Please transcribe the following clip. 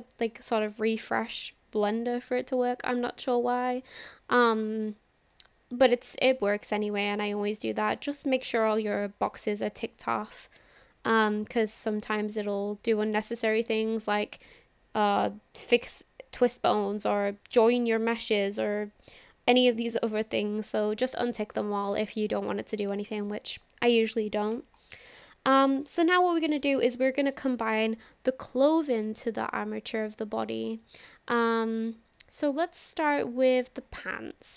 like sort of refresh Blender for it to work. I'm not sure why. But it works anyway, and I always do that. Just make sure all your boxes are ticked off, because sometimes it'll do unnecessary things like fix twist bones or join your meshes or any of these other things. So just untick them all if you don't want it to do anything, which I usually don't. So now what we're going to do is we're going to combine the clothing to the armature of the body. So let's start with the pants.